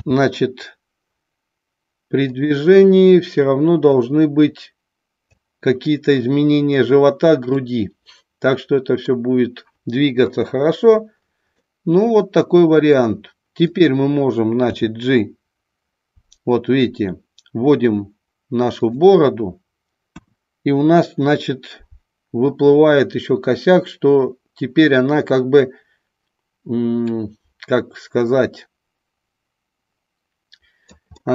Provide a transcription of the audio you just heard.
Значит, при движении все равно должны быть какие-то изменения живота, груди. Так что это все будет двигаться хорошо. Ну, вот такой вариант. Теперь мы можем, значит, G. Вот видите, вводим нашу бороду. И у нас, значит, выплывает еще косяк, что теперь она как бы, как сказать,